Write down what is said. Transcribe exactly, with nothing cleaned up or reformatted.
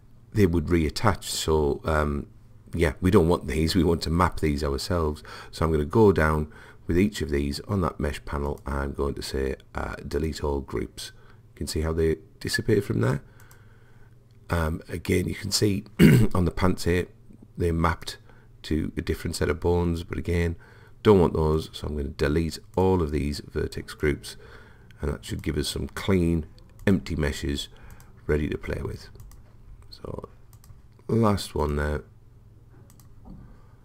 they would reattach. So um, yeah, we don't want these, we want to map these ourselves. So I'm going to go down with each of these on that mesh panel. I'm going to say uh, delete all groups. You can see how they disappear from there. Um, again, you can see on the pants here they're mapped to a different set of bones, but again, don't want those, so I'm going to delete all of these vertex groups, and that should give us some clean empty meshes ready to play with. So last one there,